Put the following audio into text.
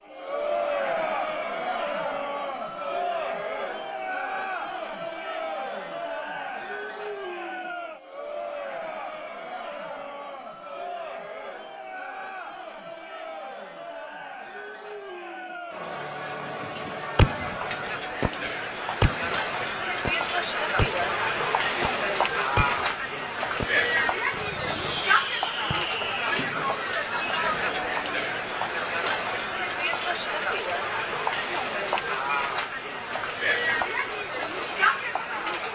(no speech)